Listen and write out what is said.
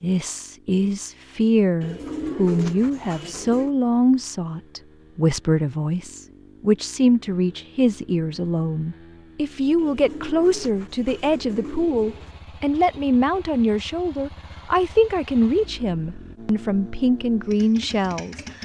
"This is Fear, whom you have so long sought," whispered a voice, which seemed to reach his ears alone. "If you will get closer to the edge of the pool and let me mount on your shoulder, I think I can reach him." And from pink and green shells